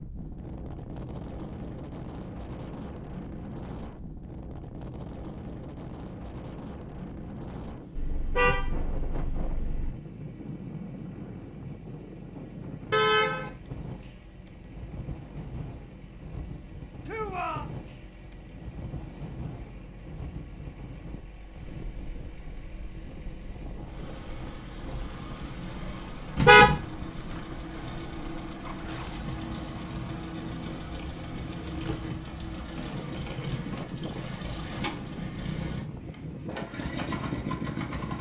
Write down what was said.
(no speech)